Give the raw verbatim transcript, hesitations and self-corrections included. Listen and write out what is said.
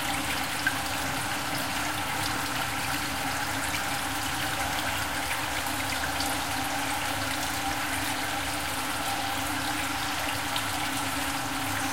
(no speech)